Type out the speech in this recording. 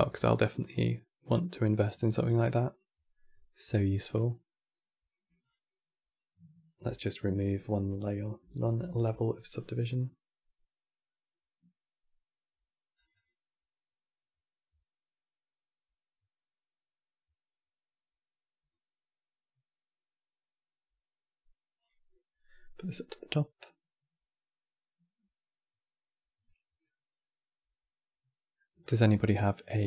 because I'll definitely want to invest in something like that. So useful. Let's just remove one level of subdivision. Put this up to the top. Does anybody have a